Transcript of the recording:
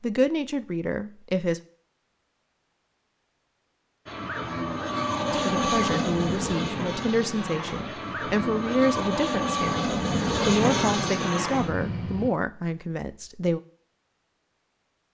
The good-natured reader, if his for the pleasure he will receive from a tender sensation, and for readers of a different stamp, the more faults they can discover, the more, I am convinced, they will